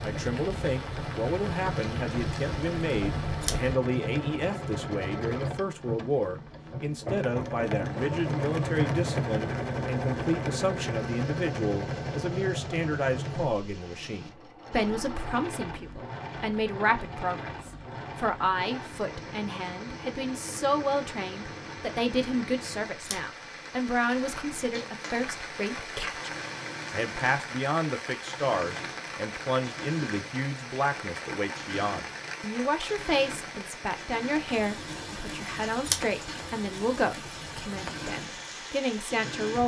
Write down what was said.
I tremble to think what would have happened had the attempt been made to handle the AEF this way during the First World War, instead of by that rigid military discipline and complete assumption of the individual as a mere standardized cog in the machine. Ben was a promising pupil and made rapid progress, for eye, foot, and hand had been so well trained that they did him good service now, and Brown was considered a first-rate catcher. I had passed beyond the fixed stars and plunged into the huge blackness that waits beyond. You wash your face and spat down your hair and put your head on straight, and then we'll go, commanded Ben, giving Sancho